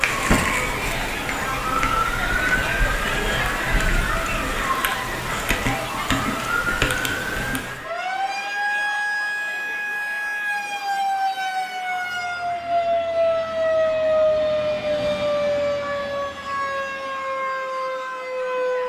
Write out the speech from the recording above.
(no speech)